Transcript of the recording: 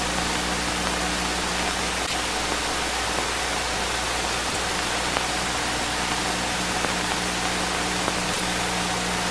(no speech)